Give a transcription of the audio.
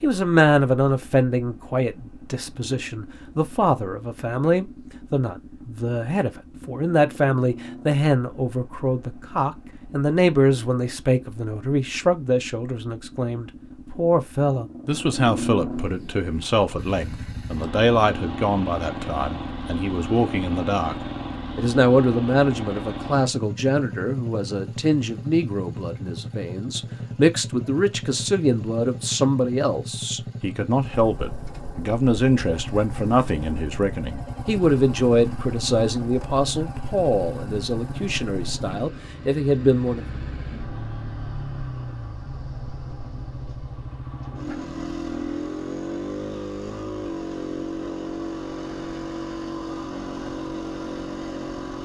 He was a man of an unoffending, quiet disposition, the father of a family, though not the head of it, for in that family the hen overcrowed the cock, and the neighbours, when they spake of the notary, shrugged their shoulders and exclaimed, "Poor fellow." This was how Philip put it to himself at length, and the daylight had gone by that time, and he was walking in the dark. It is now under the management of a classical janitor who has a tinge of Negro blood in his veins, mixed with the rich Castilian blood of somebody else. He could not help it. The governor's interest went for nothing in his reckoning. He would have enjoyed criticizing the Apostle Paul and his elocutionary style if he had been one of